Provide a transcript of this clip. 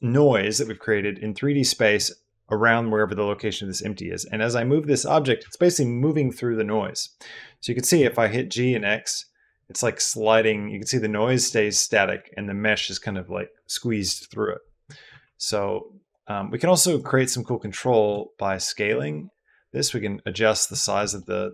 noise that we've created in 3D space around wherever the location of this empty is. And as I move this object, it's basically moving through the noise. So you can see if I hit G and X, it's like sliding. You can see the noise stays static and the mesh is kind of like squeezed through it. So we can also create some cool control by scaling this. We can adjust the size of the